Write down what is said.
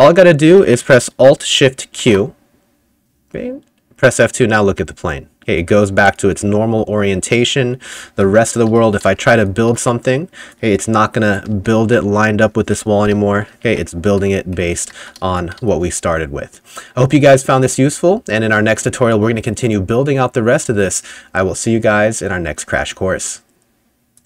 all I gotta do is press Alt-Shift-Q. Okay. Press F2, now look at the plane. Okay, it goes back to its normal orientation. The rest of the world, if I try to build something, okay, it's not gonna build it lined up with this wall anymore. Okay, it's building it based on what we started with. I hope you guys found this useful, and in our next tutorial, we're gonna continue building out the rest of this. I will see you guys in our next crash course.